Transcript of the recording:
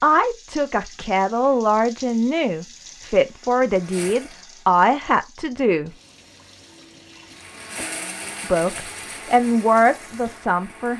I took a kettle large and new, fit for the deed I had to do. Broke and worked the stump for